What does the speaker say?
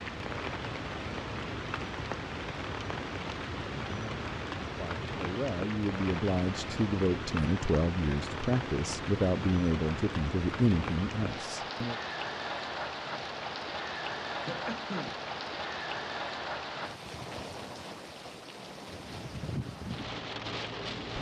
Well, you would be obliged to devote 10 or 12 years to practice without being able to think of anything else.